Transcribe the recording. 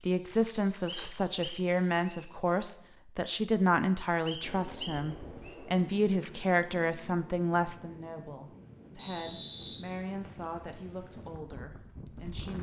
The existence of such a fear meant, of course, that she did not entirely trust him, and viewed his character as something less than noble. Marian saw that he looked older, and she